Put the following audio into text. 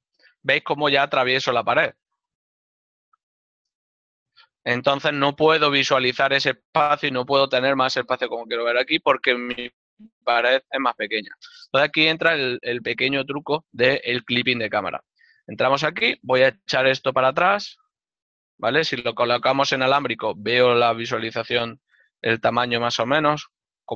¿Veis cómo ya atravieso la pared? Entonces no puedo visualizar ese espacio y no puedo tener más espacio como quiero ver aquí porque mi pared es más pequeña. Entonces aquí entra el pequeño truco del clipping de cámara. Entramos aquí, voy a echar esto para atrás, ¿vale? Si lo colocamos en alámbrico veo la visualización, el tamaño más o menos.